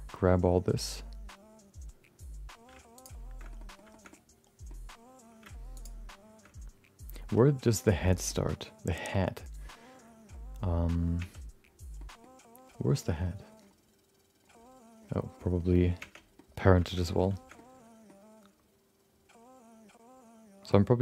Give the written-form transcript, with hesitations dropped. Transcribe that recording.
grab all this. Where does the head start? The head. Where's the head? Oh, probably parented as well. So I'm probably